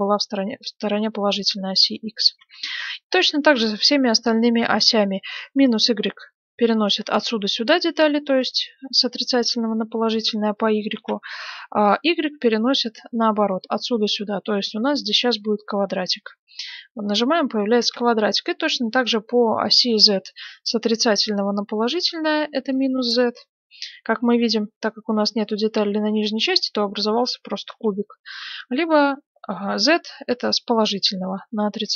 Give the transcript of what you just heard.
была в стороне положительной оси x. Точно так же со всеми остальными осями. Минус y переносит отсюда сюда детали, то есть с отрицательного на положительное по y. А y переносит наоборот, отсюда сюда. То есть у нас здесь сейчас будет квадратик. Вот нажимаем, появляется квадратик. И точно так же по оси z с отрицательного на положительное, это минус z. Как мы видим, так как у нас нету деталей на нижней части, то образовался просто кубик. Либо z это с положительного на отрицательное.